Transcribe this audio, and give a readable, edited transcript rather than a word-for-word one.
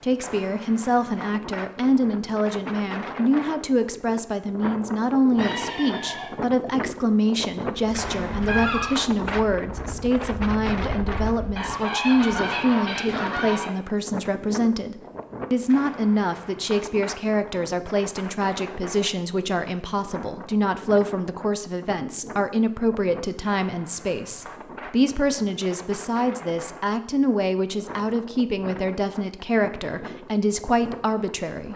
Shakespeare, himself an actor and an intelligent man, knew how to express by the means not only of speech, but of exclamation, gesture, and the repetition of words, states of mind and developments or changes of feeling taking place in the persons represented. It is not enough that Shakespeare's characters are placed in tragic positions which are impossible, do not flow from the course of events, are inappropriate to time and space. These personages, besides this, act in a way which is out of keeping with their definite character and is quite arbitrary.